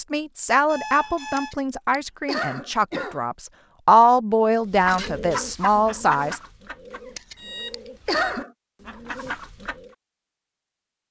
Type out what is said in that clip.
meat, salad, apple dumplings, ice cream, and chocolate drops, all boiled down to this small size.